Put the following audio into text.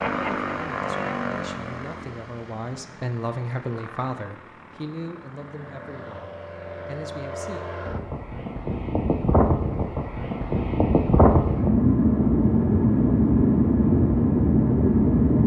She knew nothing of our wise and loving Heavenly Father. He knew and loved them everyone. And as we have seen,